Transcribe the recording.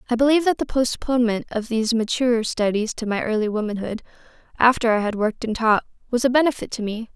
I believe that the postponement of these mature studies to my early womanhood, after I had worked and taught, was a benefit to me,